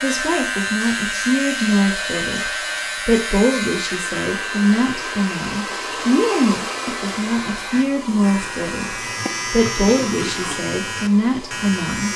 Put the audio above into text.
His wife was not accused nor thwarted, but boldly she said, "Not the man." Nay, it was not feared nor thwarted, but boldly she said, "Not the man."